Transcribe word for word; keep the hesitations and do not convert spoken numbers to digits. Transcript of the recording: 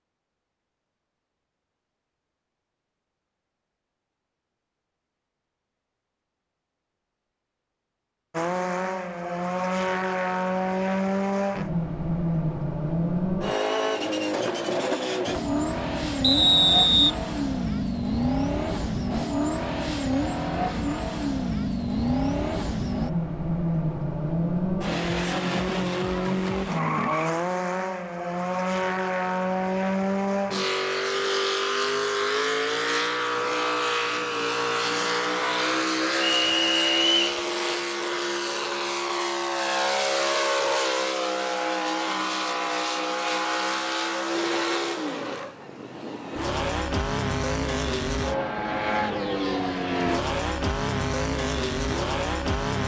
(no speech)